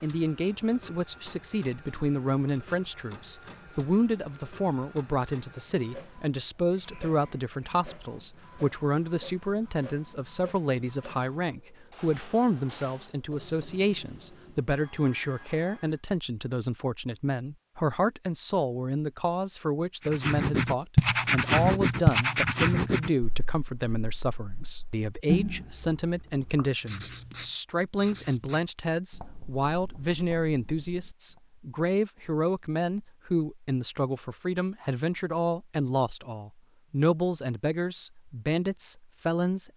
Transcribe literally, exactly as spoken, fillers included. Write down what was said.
In the engagements which succeeded between the Roman and French troops, the wounded of the former were brought into the city, and disposed throughout the different hospitals, which were under the superintendence of several ladies of high rank, who had formed themselves into associations, the better to ensure care and attention to those unfortunate men. Her heart and soul were in the cause for which those men had fought, and all was done that women could do to comfort them in their sufferings. Of age, sentiment, and condition, striplings and blanched heads, wild, visionary enthusiasts, grave, heroic men who, in the struggle for freedom, had ventured all and lost all, nobles and beggars, bandits, felons,